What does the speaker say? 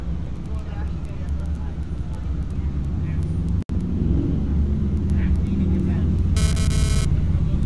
(no speech)